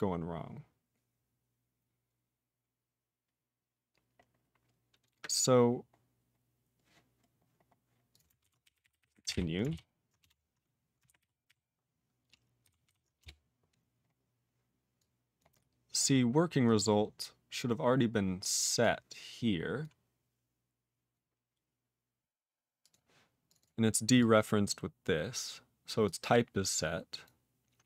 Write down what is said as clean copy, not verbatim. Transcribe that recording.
going wrong. So continue. See, working result should have already been set here. And it's dereferenced with this. So its type is set.